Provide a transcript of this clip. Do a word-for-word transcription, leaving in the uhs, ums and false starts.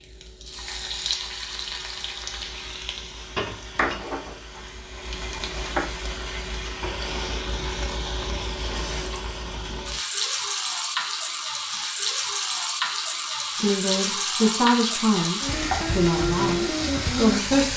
David, we started time. You're not allowed. Well, first